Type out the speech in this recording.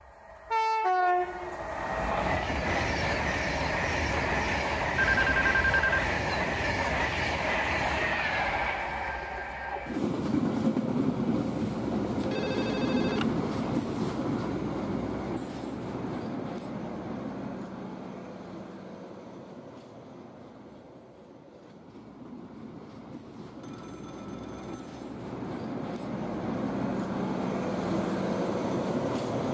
(no speech)